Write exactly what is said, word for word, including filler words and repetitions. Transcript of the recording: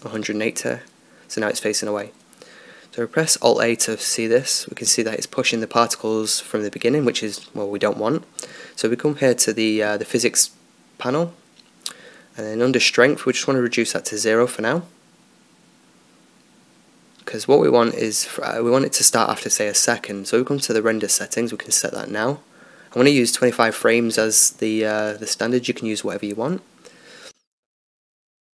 one hundred eighty, so now it's facing away. So we press Alt A to see this. We can see that it's pushing the particles from the beginning, which is what we don't want. So we come here to the uh, the physics panel, and then under strength we just want to reduce that to zero for now, because what we want is for, uh, we want it to start after, say, a second. So we come to the render settings. We can set that now. I want to use twenty-five frames as the uh, the standard. You can use whatever you want.